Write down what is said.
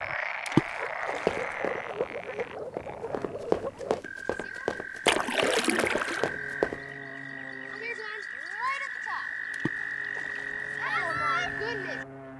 (no speech)